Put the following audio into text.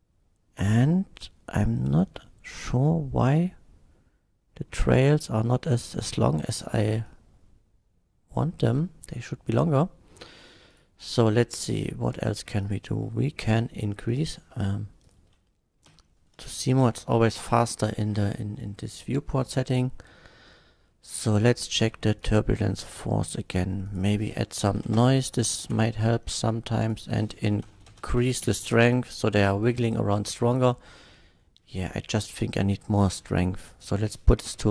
And I'm not sure why the trails are not as long as I want them. They should be longer. So let's see, what else can we do? We can increase Tosimo. It's always faster in this viewport setting. So let's check the turbulence force again. Maybe add some noise. This might help sometimes, and increase the strength so they are wiggling around stronger. Yeah, I just think I need more strength. So let's put this to